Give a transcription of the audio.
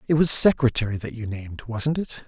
It was secretary that you named, wasn't it?